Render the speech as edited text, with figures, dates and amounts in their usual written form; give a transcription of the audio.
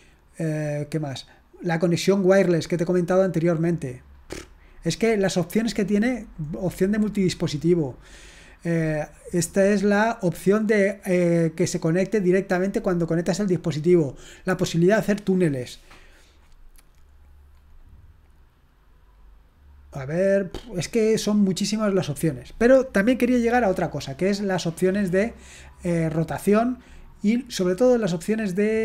¿Qué más? La conexión wireless que te he comentado anteriormente. Es que las opciones que tiene, opción de multidispositivo. Esta es la opción de que se conecte directamente cuando conectas el dispositivo. La posibilidad de hacer túneles. A ver, es que son muchísimas las opciones. Pero también quería llegar a otra cosa, que es las opciones de rotación y sobre todo las opciones de